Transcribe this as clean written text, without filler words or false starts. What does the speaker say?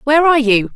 Where are you?